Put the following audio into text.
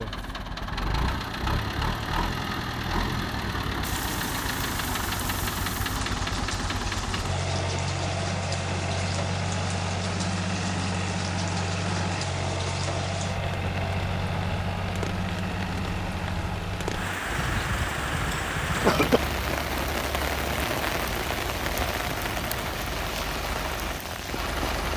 (no speech)